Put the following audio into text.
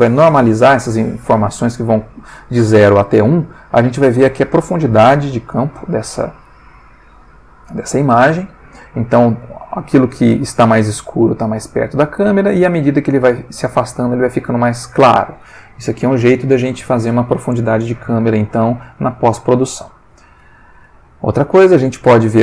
vai normalizar essas informações que vão de 0 até 1, a gente vai ver aqui a profundidade de campo dessa imagem. Então, aquilo que está mais escuro está mais perto da câmera, e à medida que ele vai se afastando, ele vai ficando mais claro. Isso aqui é um jeito da gente fazer uma profundidade de câmera, então, na pós-produção. Outra coisa, a gente pode ver